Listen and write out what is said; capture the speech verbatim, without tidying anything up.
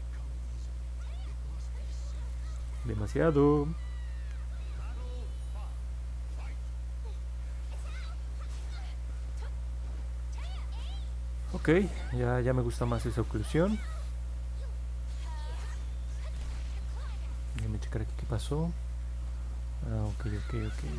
Demasiado. Ok, ya, ya me gusta más esa oclusión. Déjame checar aquí qué pasó. Ah, ok, ok, ok.